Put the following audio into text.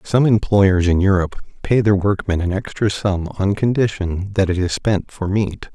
Some employers in Europe pay their workmen an extra sum on condition that it is spent for meat.